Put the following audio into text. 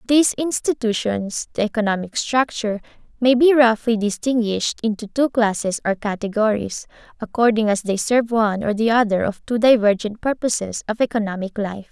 These institutions, the economic structure, may be roughly distinguished into two classes or categories, according as they serve one or the other of two divergent purposes of economic life.